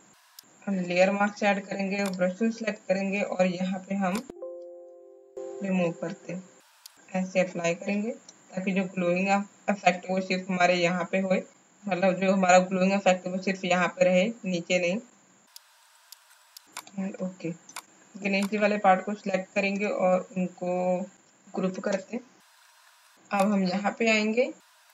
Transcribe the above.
हम layer mask add करेंगे, brush tool select करेंगे और यहाँ पे हम रिमूव करते हैं, ऐसे अप्लाई करेंगे ताकि जो ग्लोइंग इफेक्ट वो सिर्फ हमारे यहाँ पे होए, मतलब जो हमारा ग्लोइंग इफेक्ट वो सिर्फ यहाँ पे रहे, नीचे नहीं। ओके, गणेश जी वाले पार्ट को सिलेक्ट करेंगे और उनको ग्रुप करते हैं। अब हम यहाँ पे आएंगे